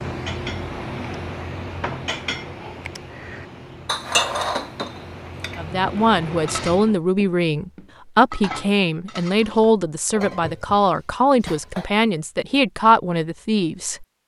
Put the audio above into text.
Of that one who had stolen the ruby ring. Up he came, and laid hold of the servant by the collar, calling to his companions that he had caught one of the thieves.